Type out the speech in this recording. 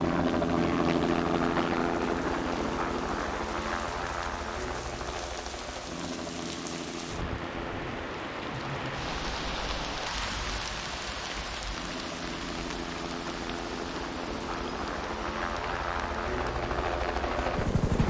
(no speech)